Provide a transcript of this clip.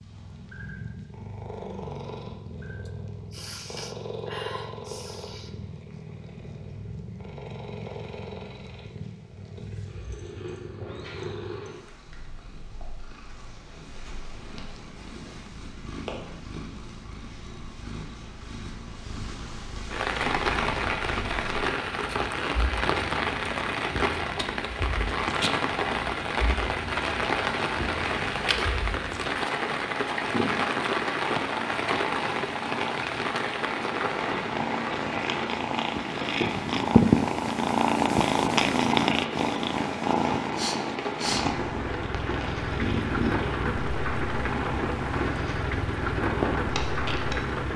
(no speech)